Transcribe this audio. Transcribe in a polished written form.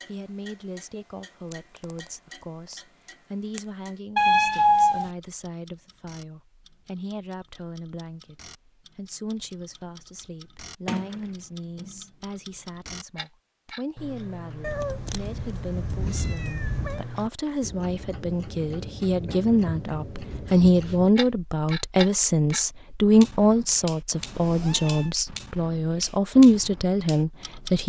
She had made Liz take off her wet clothes, of course, and these were hanging from sticks on either side of the fire, and he had wrapped her in a blanket, and soon she was fast asleep, lying on his knees as he sat and smoked. When he had married, Ned had been a postman, but after his wife had been killed, he had given that up, and he had wandered about ever since, doing all sorts of odd jobs. Employers often used to tell him that